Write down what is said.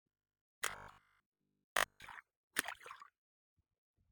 (no speech)